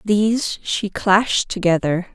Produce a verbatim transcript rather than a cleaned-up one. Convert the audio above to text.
These she clashed together